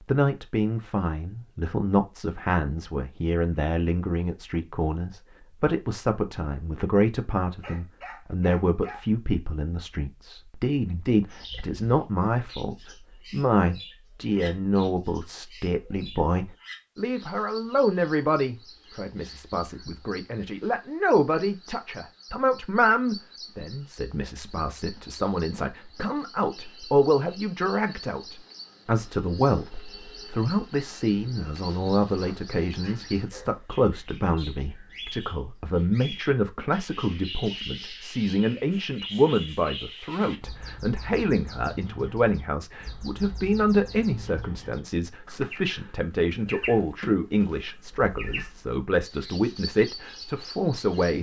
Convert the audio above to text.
The night being fine, little knots of hands were here and there lingering at street corners; but it was supper time with the greater part of them, and there were but few people in the streets. "Indeed, it is not my fault, my dear, noble, stately boy." "Leave her alone, everybody!" cried Mrs. Sparsit, with great energy. "Let nobody touch her. Come out, ma'am!" Then said Mrs. Sparsit to some one inside, "Come out, or we'll have you dragged out." As to the whelp, throughout this scene, as on all other late occasions, he had stuck close to Bounderby, spectacle of a matron of classical deportment seizing an ancient woman by the throat and haling her into a dwelling-house would have been, under any circumstances, sufficient temptation to all true English stragglers, so blessed as to witness it, to force a way